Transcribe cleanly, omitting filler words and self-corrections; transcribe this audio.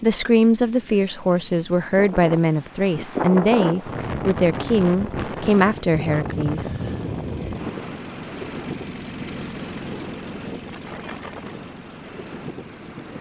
The screams of the fierce horses were heard by the men of Thrace, and they, with their king, came after Heracles.